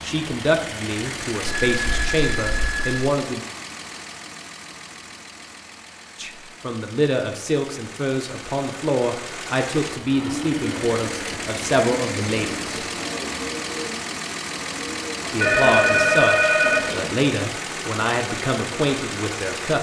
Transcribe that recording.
She conducted me to a spacious chamber in one of the From the litter of silks and furs upon the floor, I took to be the sleeping quarters of several of the ladies. The applause was such that later, when I had become acquainted with their customs,